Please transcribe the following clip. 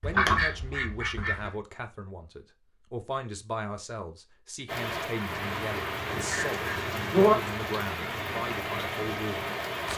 When did you catch me wishing to have what Catherine wanted? Or find us by ourselves, seeking entertainment in yellow, with salt and on the ground, by the whole wall?